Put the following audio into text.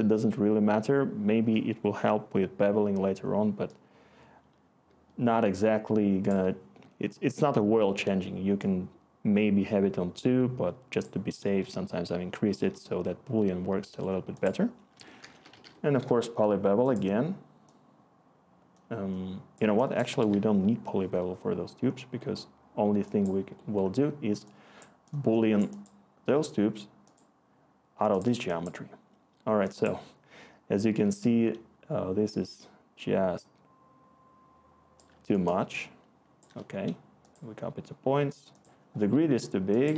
it doesn't really matter. Maybe it will help with beveling later on, but not exactly gonna, it's not a world changing. You can maybe have it on 2, but just to be safe, sometimes I've increased it so that Boolean works a little bit better. And of course, polybevel again. You know what, actually we don't need polybevel for those tubes, because only thing we will do is Boolean those tubes out of this geometry. All right, so as you can see, this is just too much. Okay, we copy 2 points. The grid is too big.